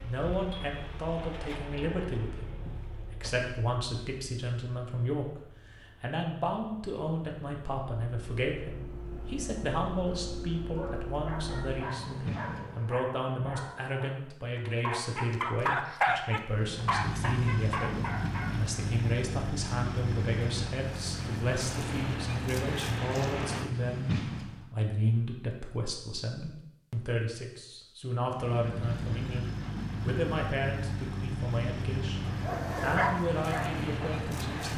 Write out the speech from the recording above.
No one had thought of taking a liberty with him, except once a tipsy gentleman from York, and I'm bound to own that my papa never forgave him. He set the humblest people at once on the reason and brought down the most arrogant by a grave satiric way, which made persons exceedingly afraid. And as the king raised up his hand over the beggars' heads to bless the fields and rivers always in them, I dreamed that the quest was ended. In 36, soon after our return from England, whither my parents took me for my education, and we arrived in the acquaintance